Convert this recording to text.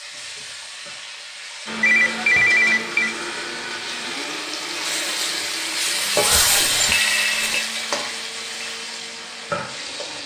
(no speech)